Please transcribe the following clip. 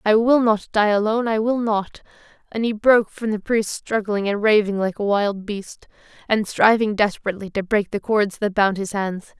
I will not die alone, I will not." And he broke from the priest, struggling and raving like a wild beast, and striving desperately to break the cords that bound his hands.